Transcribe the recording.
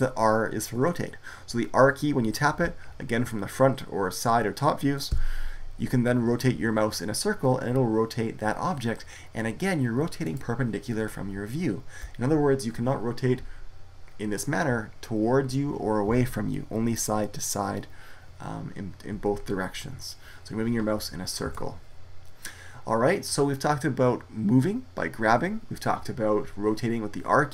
The R is for rotate. So the R key, when you tap it, again from the front or side or top views, you can then rotate your mouse in a circle and it'll rotate that object. And again, you're rotating perpendicular from your view. In other words, you cannot rotate in this manner towards you or away from you, only side to side in both directions. So you're moving your mouse in a circle. Alright, so we've talked about moving by grabbing, we've talked about rotating with the R key.